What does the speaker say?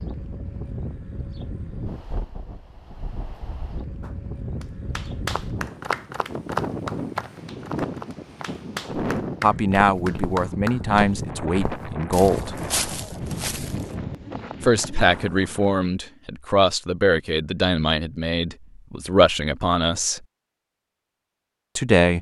Poppy now would be worth many times its weight in gold. First pack had reformed, had crossed the barricade the dynamite had made, was rushing upon us. Today,